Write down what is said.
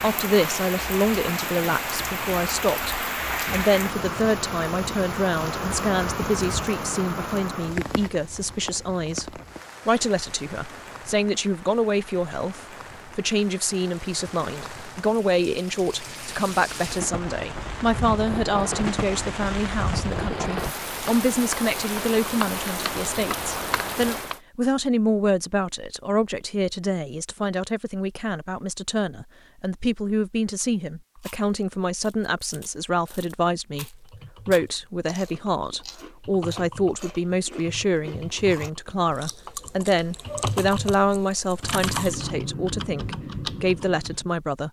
After this, I let a longer interval elapse before I stopped, and then for the third time I turned round and scanned the busy street scene behind me with eager, suspicious eyes. Write a letter to her, saying that you have gone away for your health, for change of scene and peace of mind. Gone away, in short, to come back better someday. My father had asked him to go to the family house in the country, on business connected with the local management of the estates. Then, without any more words about it, our object here today is to find out everything we can about Mr. Turner and the people who have been to see him. Accounting for my sudden absence as Ralph had advised me, wrote, with a heavy heart, all that I thought would be most reassuring and cheering to Clara, and then, without allowing myself time to hesitate or to think, gave the letter to my brother.